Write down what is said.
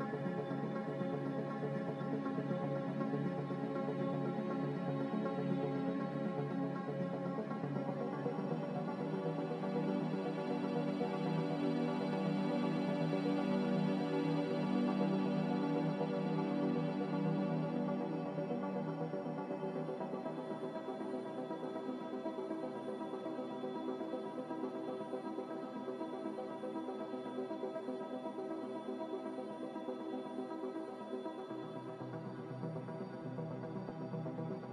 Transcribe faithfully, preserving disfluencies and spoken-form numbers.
(no speech)